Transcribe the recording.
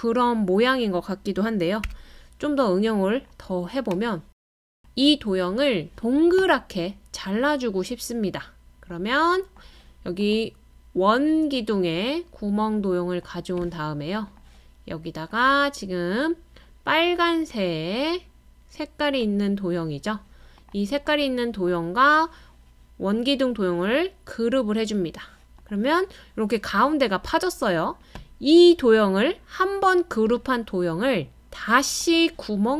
그런 모양인 것 같기도 한데요. 좀 더 응용을 더 해보면 이 도형을 동그랗게 잘라주고 싶습니다. 그러면 여기 원기둥에 구멍 도형을 가져온 다음에요. 여기다가 지금 빨간색 색깔이 있는 도형이죠. 이 색깔이 있는 도형과 원기둥 도형을 그룹을 해줍니다. 그러면 이렇게 가운데가 파졌어요. 이 도형을 한 번 그룹한 도형을 다시 구멍